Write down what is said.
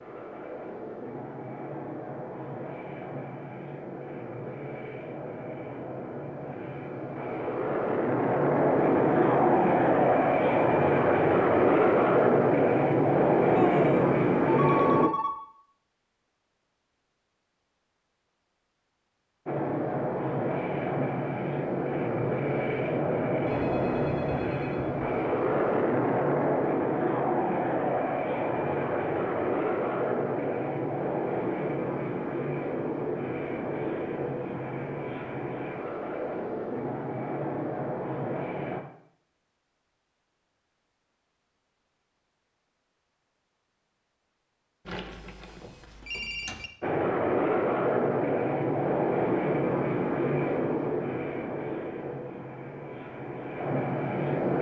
(no speech)